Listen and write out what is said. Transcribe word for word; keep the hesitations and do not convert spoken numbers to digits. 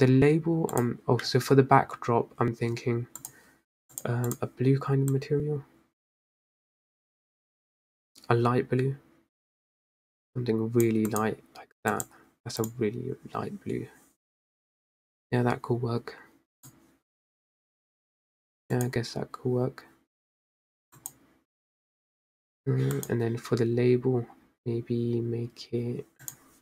the label, um, also for the backdrop, I'm thinking um, a blue kind of material, a light blue, something really light like that. That's a really light blue. Yeah, that could work. Yeah, I guess that could work. Mm, and then for the label, maybe make it